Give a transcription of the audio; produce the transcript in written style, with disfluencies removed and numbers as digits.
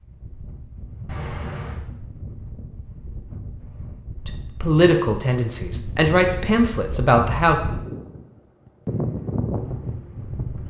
political tendencies and writes pamphlets about the House.